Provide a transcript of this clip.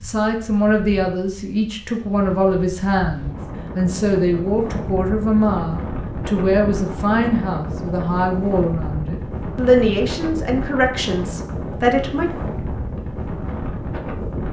Sykes and one of the others each took one of Oliver's hands, and so they walked 1/4 mile to where was a fine house with a high wall around it. Delineations and corrections that it might